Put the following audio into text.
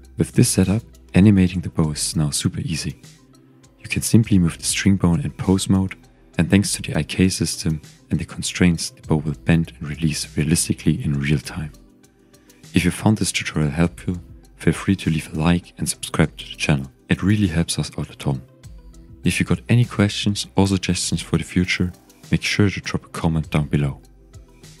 With this setup, animating the bow is now super easy. You can simply move the string bone in pose mode, and thanks to the IK system and the constraints, the bow will bend and release realistically in real time. If you found this tutorial helpful, feel free to leave a like and subscribe to the channel. It really helps us out a ton. If you got any questions or suggestions for the future, make sure to drop a comment down below.